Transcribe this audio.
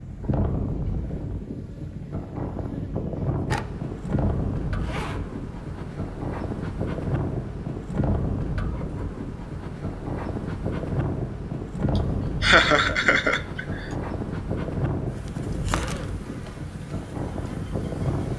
(no speech)